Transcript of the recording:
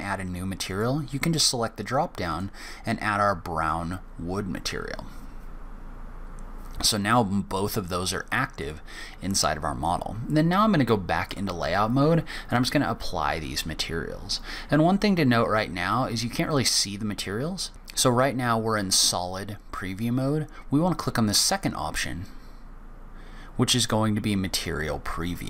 add a new material, you can just select the drop down and add our brown wood material. So now both of those are active inside of our model. And then now I'm going to go back into layout mode and I'm just going to apply these materials. And one thing to note right now is you can't really see the materials. So right now we're in solid preview mode. We want to click on the second option, which is going to be material preview.